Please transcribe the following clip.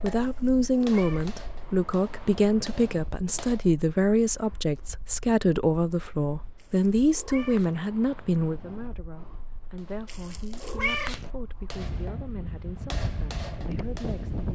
Without losing a moment, Lecoq began to pick up and study the various objects scattered over the floor. Then these two women had not been with the murderer, and therefore he must have fought because the other men had insulted them. I heard next